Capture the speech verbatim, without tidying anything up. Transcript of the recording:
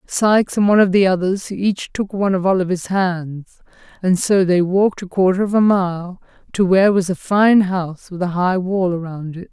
Sikes and one of the others each took one of Oliver's hands, and so they walked a quarter of a mile to where was a fine house with a high wall around it.